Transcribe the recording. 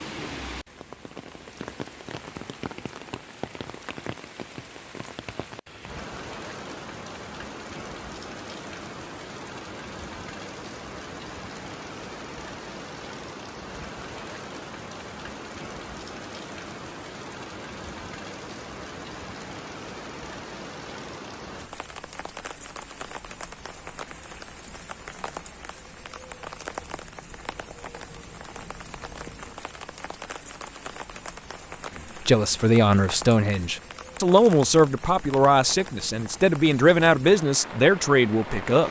Jealous for the honor of Stonehenge. Alone will serve to popularize sickness, and instead of being driven out of business, their trade will pick up.